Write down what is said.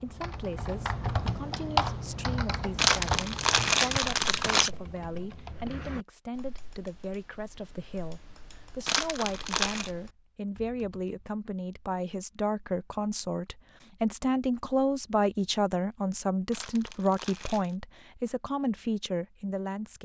In some places, a continuous stream of these fragments followed up the face of a valley and even extended to the very crest of the hill. The snow-white gander, invariably accompanied by his darker consort, and standing close by each other on some distant rocky point, is a common feature in the landscape.